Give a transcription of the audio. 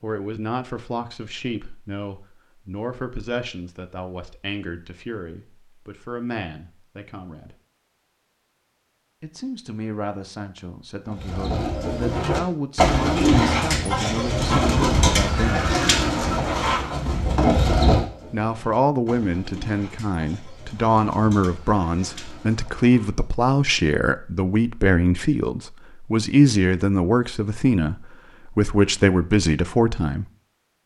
For it was not for flocks of sheep, no, nor for possessions that thou wast angered to fury, but for a man, thy comrade." "It seems to me rather, Sancho," said Don Quixote, "that thou wouldst smile in the scaffold in order to send word to thy. Now for all the women to tend kine, to don armour of bronze, and to cleave with the ploughshare the wheat-bearing fields, was easier than the works of Athena, with which they were busied aforetime.